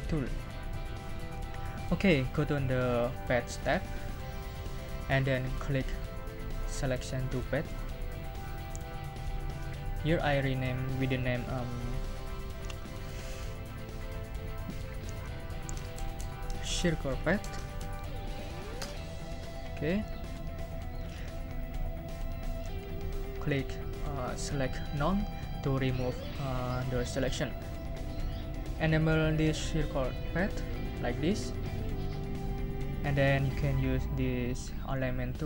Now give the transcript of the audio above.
tool. Okay, go to the page tab and then click selection to page. Here I rename with the name circle page. Okay, click select none to remove the selection. Enable this circle path like this, and then you can use this alignment tool.